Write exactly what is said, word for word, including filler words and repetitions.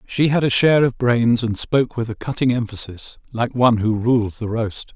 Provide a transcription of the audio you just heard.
She had a share of brains and spoke with a cutting emphasis, like one who ruled the roast.